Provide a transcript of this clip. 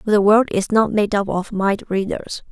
The world is not made up of mind readers.